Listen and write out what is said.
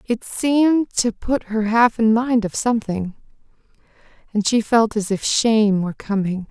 It seemed to put her half in mind of something, and she felt as if shame were coming.